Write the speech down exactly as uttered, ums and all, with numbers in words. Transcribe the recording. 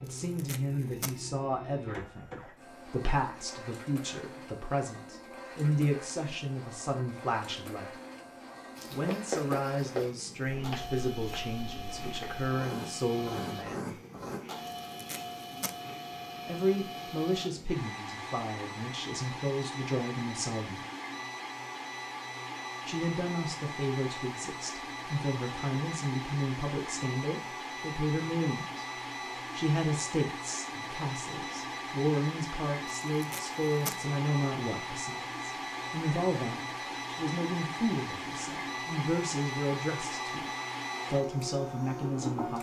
It seemed to him that he saw everything. The past, the future, the present, in the accession of a sudden flash of light. Whence arise those strange visible changes which occur in the soul of man? Every malicious pigment is a fire in which is enclosed the dragon of Solomon. She had done us the favour to exist, and for her kindness in becoming public scandal, they paid her millions. She had estates, castles, warrens, parks, lakes, forests, and I know not what besides. And with all that, she was making a fool of herself, and verses were addressed to her. Felt himself a mechanism of